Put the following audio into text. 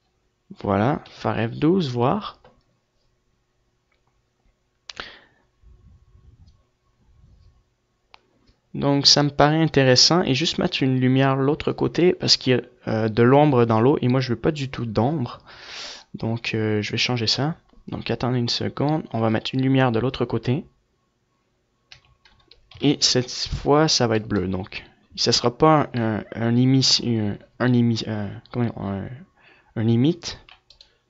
Voilà, phare F12, voir. Donc ça me paraît intéressant et juste mettre une lumière de l'autre côté parce qu'il y a de l'ombre dans l'eau et moi je veux pas du tout d'ombre. Donc je vais changer ça. Donc attendez une seconde, on va mettre une lumière de l'autre côté. Et cette fois ça va être bleu. Donc ça sera pas un limite.